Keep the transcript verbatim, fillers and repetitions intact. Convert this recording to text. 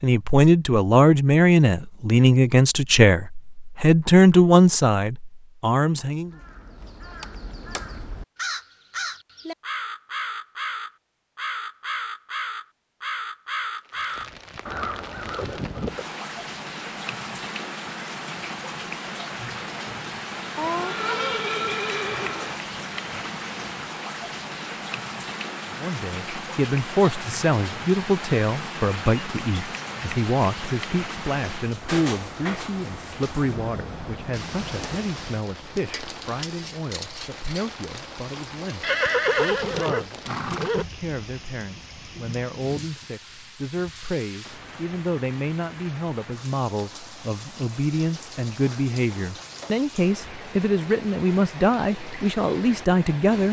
and he pointed to a large marionette leaning against a chair, head turned to one side, arms hanging. One day, he had been forced to sell his beautiful tail for a bite to eat. As he walked, his feet splashed in a pool of greasy and slippery water, which had such a heavy smell of fish fried in oil that Pinocchio thought it was lint. Those who love and take good care of their parents when they are old and sick deserve praise, even though they may not be held up as models of obedience and good behavior. In any case, if it is written that we must die, we shall at least die together.